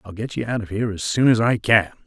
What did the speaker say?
I'll get you out of here as soon as I can.